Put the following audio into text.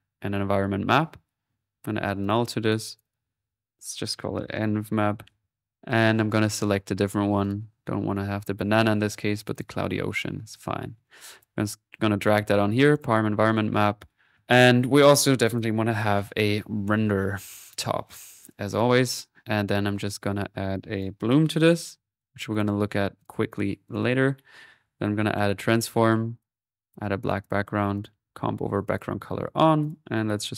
and an environment map. I'm going to add a null to this. Let's just call it env map. And I'm going to select a different one. Don't want to have the banana in this case, but the cloudy ocean is fine. I'm going to drag that on here, parm environment map. And we also definitely want to have a render top, as always. And then I'm just going to add a bloom to this, which we're going to look at quickly later. Then I'm going to add a transform, add a black background, comp over background color on, and let's just